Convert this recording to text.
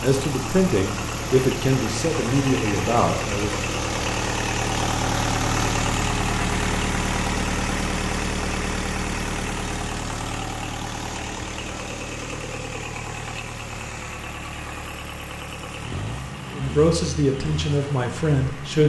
As to the printing, if it can be set immediately about, engrosses the attention of my friend should